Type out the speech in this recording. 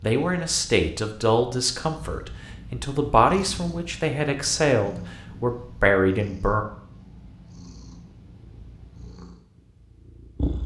They were in a state of dull discomfort until the bodies from which they had exhaled were buried in burnt